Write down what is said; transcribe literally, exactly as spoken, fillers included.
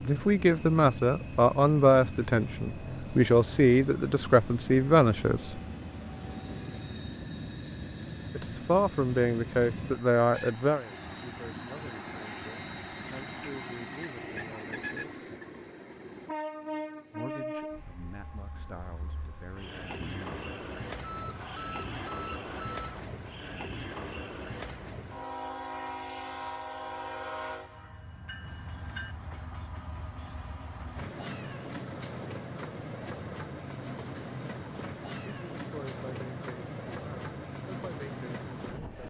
If we give the matter our unbiased attention, we shall see that the discrepancy vanishes. It is far from being the case that they are at variance. Mortgage of Matlock Styles to Barry.